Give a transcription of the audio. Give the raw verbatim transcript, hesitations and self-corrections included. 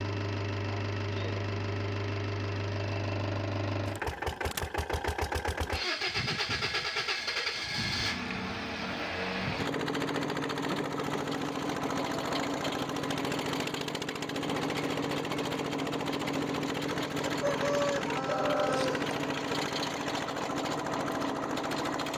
(no speech)